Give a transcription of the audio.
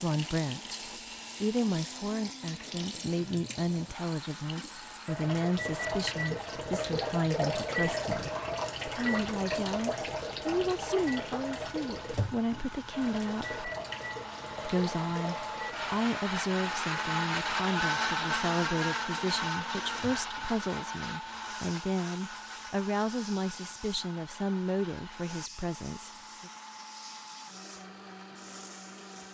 Ron Brandt. Either my foreign accent made me unintelligible, or the man's suspicions disinclined him to trust me. I will lie down, and you will soon fall asleep when I put the candle out. It goes on. I observe something in the conduct of the celebrated physician which first puzzles me, and then arouses my suspicion of some motive for his presence.